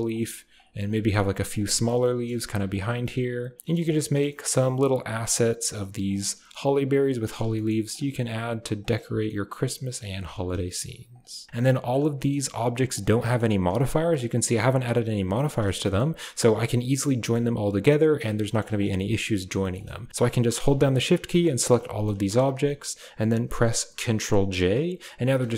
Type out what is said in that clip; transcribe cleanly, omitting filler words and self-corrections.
leaf and maybe have like a few smaller leaves kind of behind here. And you can just make some little assets of these holly berries with holly leaves you can add to decorate your Christmas and holiday scenes. And then all of these objects don't have any modifiers. You can see I haven't added any modifiers to them, so I can easily join them all together and there's not going to be any issues joining them. So I can just hold down the shift key and select all of these objects and then press Ctrl J, and now they're just